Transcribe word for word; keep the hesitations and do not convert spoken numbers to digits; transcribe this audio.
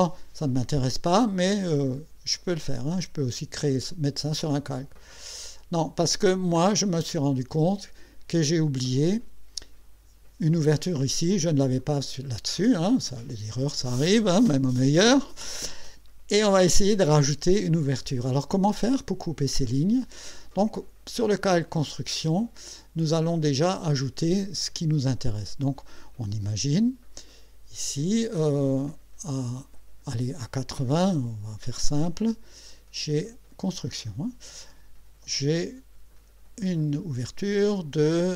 Ça ne m'intéresse pas, mais euh, je peux le faire. Hein. Je peux aussi créer, mettre ça sur un calque. Non, parce que moi, je me suis rendu compte que j'ai oublié une ouverture ici. Je ne l'avais pas là-dessus. Hein. Les erreurs, ça arrive, hein, même au meilleur. Et on va essayer de rajouter une ouverture. Alors, comment faire pour couper ces lignes? Donc, sur le calque construction, nous allons déjà ajouter ce qui nous intéresse. Donc, on imagine ici, euh, à, allez, à quatre-vingts, on va faire simple, j'ai construction. Hein. J'ai une ouverture de